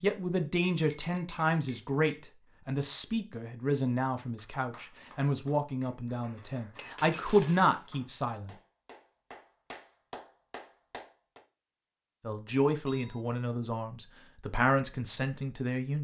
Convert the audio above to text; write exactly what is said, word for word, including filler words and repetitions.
yet with a danger ten times as great. And the speaker had risen now from his couch, and was walking up and down the tent. I could not keep silent. Fell joyfully into one another's arms, the parents consenting to their union.